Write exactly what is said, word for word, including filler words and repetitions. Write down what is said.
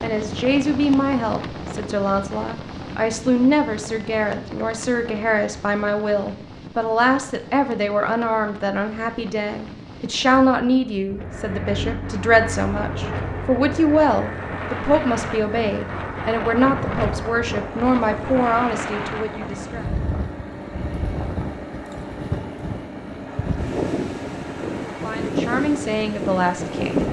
And as Jesu be my help, said Sir Launcelot, I slew never Sir Gareth nor Sir Gaheris by my will. But alas that ever they were unarmed that unhappy day. It shall not need you, said the bishop, to dread so much. For wit you well, the Pope must be obeyed, and it were not the Pope's worship, nor my poor honesty to what you distress. Find the charming saying of the last king.